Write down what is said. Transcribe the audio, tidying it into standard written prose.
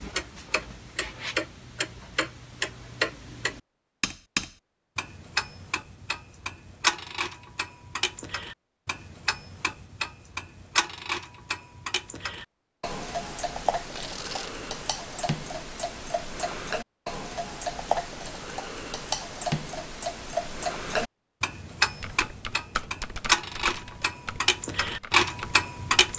(no speech)